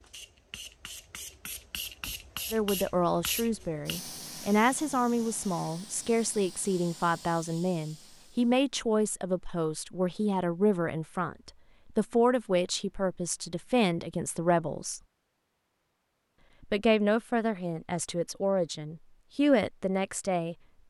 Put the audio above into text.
with the Earl of Shrewsbury, and as his army was small, scarcely exceeding 5,000 men, he made choice of a post where he had a river in front, the ford of which he purposed to defend against the rebels, but gave no further hint as to its origin. Hewitt, the next day,